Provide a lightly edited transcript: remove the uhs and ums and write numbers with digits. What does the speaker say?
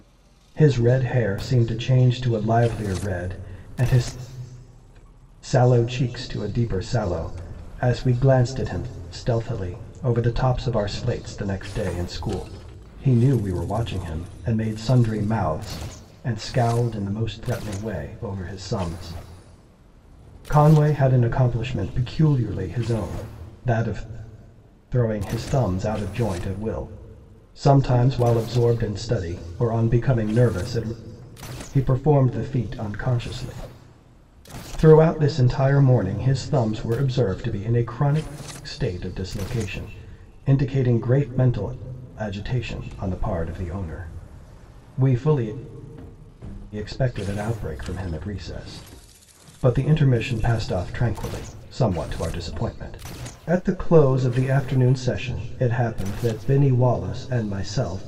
His red hair seemed to change to a livelier red, and his sallow cheeks to a deeper sallow, as we glanced at him stealthily over the tops of our slates the next day in school. He knew we were watching him, and made sundry mouths, and scowled in the most threatening way over his sums. Conway had an accomplishment peculiarly his own, that of throwing his thumbs out of joint at will. Sometimes, while absorbed in study, or on becoming nervous, he performed the feat unconsciously. Throughout this entire morning, his thumbs were observed to be in a chronic state of dislocation, indicating great mental agitation on the part of the owner. We fully expected an outbreak from him at recess, but the intermission passed off tranquilly, somewhat to our disappointment. At the close of the afternoon session, it happened that Binnie Wallace and myself